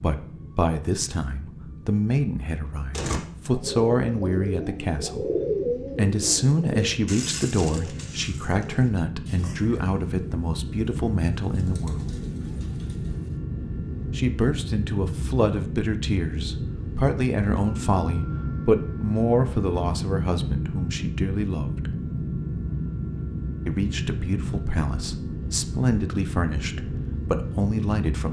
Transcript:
But by this time the maiden had arrived, footsore and weary at the castle, and as soon as she reached the door, she cracked her nut and drew out of it the most beautiful mantle in the world. She burst into a flood of bitter tears, partly at her own folly, but more for the loss of her husband, whom she dearly loved. They reached a beautiful palace, splendidly furnished, but only lighted from